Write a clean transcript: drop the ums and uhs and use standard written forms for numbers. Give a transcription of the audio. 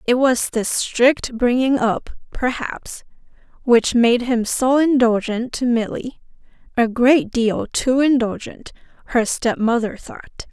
It was the strict bringing up, perhaps, which made him so indulgent to Milly, a great deal too indulgent, her stepmother thought.